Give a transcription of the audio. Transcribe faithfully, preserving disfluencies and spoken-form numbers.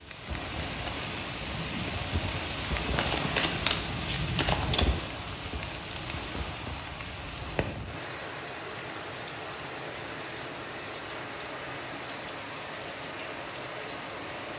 (no speech)